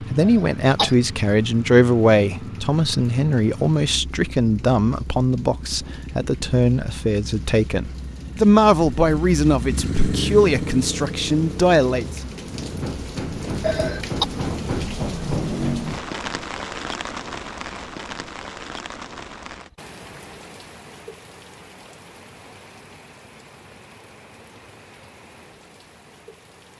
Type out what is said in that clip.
Then he went out to his carriage and drove away, Thomas and Henry almost stricken dumb upon the box at the turn affairs had taken. The marvel by reason of its peculiar construction dilates.